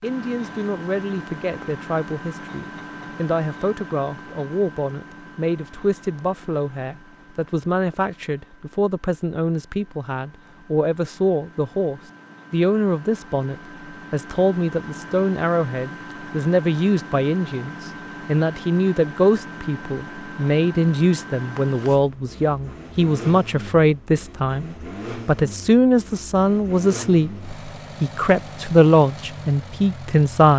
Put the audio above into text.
Indians do not readily forget their tribal history, and I have photographed a war bonnet made of twisted buffalo hair that was manufactured before the present owner's people had or ever saw the horse. The owner of this bonnet has told me that the stone arrowhead was never used by Indians, and that he knew that ghost people made and used them when the world was young. He was much afraid this time, but as soon as the sun was asleep, he crept to the lodge and peeked inside.